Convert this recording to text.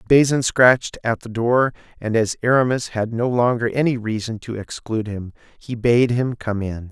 Bazin scratched at the door, and as Aramis had no longer any reason to exclude him, he bade him come in.